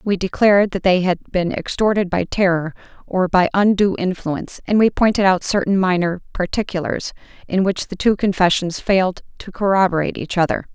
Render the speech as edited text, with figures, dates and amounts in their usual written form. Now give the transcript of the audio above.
We declared that they had been extorted by terror or by undue influence, and we pointed out certain minor particulars in which the two confessions failed to corroborate each other.